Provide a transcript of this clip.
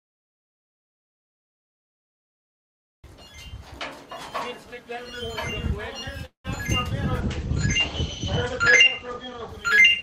(no speech)